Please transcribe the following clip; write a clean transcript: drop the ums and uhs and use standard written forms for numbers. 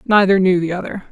Neither knew the other.